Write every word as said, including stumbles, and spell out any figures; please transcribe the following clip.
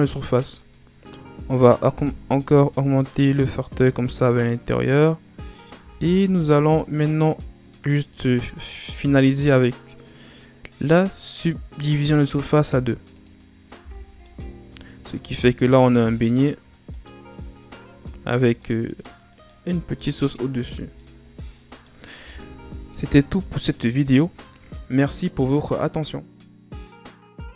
la surface. On va encore augmenter le fauteuil comme ça vers l'intérieur. Et nous allons maintenant juste finaliser avec la subdivision de surface à deux. Ce qui fait que là on a un beignet avec une petite sauce au-dessus. C'était tout pour cette vidéo. Merci pour votre attention.